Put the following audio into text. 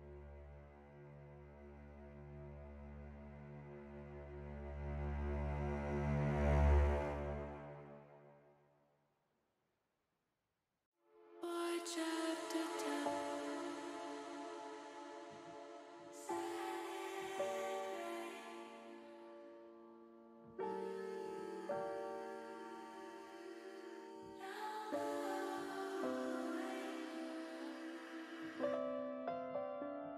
(no speech)